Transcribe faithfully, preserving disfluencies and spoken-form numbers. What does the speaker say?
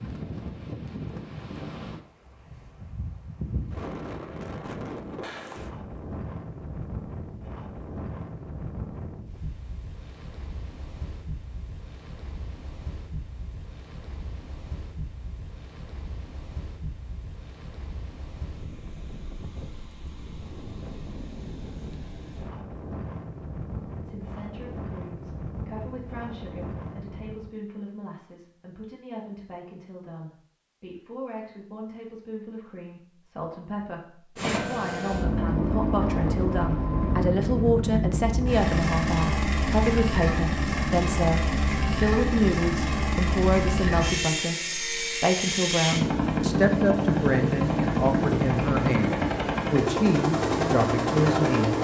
To the centre of the prunes, cover with brown sugar and a tablespoonful of molasses and put in the oven to bake until done. Beat four eggs with one tablespoonful of cream, salt and pepper. Fry in an omelette pan with hot butter until done. Add a little water and set in the oven a half hour, covered with paper, then serve. Fill with the noodles and pour over some melted butter. Bake until brown. Stepped up to Brandon and offered him her hand, which he, dropping to his knee,